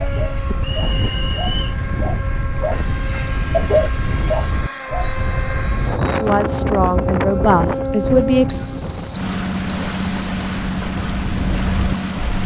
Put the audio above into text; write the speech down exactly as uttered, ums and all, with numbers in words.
Was strong and robust as would be expected.